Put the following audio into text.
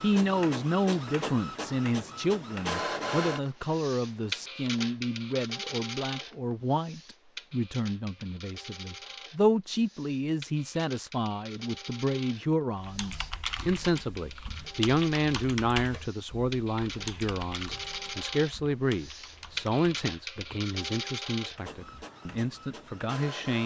He knows no difference in his children, whether the color of the skin be red or black or white," returned Duncan evasively, "though chiefly is he satisfied with the brave Hurons." Insensibly the young man drew nigher to the swarthy lines of the Hurons, and scarcely breathed, so intense became his interest in the spectacle. An instant forgot his shame.